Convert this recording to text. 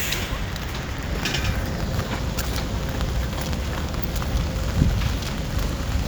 (no speech)